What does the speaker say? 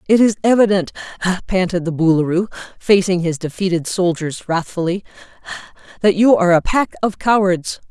"It is evident," panted the Boolooroo, facing his defeated soldiers wrathfully, "that you are a pack of cowards.